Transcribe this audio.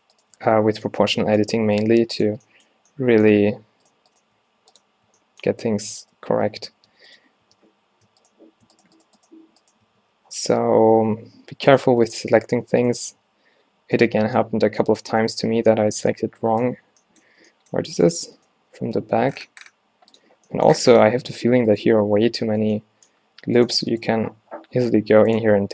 with proportional editing mainly, to really get things correct. So be careful with selecting things. It again happened a couple of times to me that I selected wrong vertices from the back. And also I have the feeling that here are way too many loops. You can easily go in here and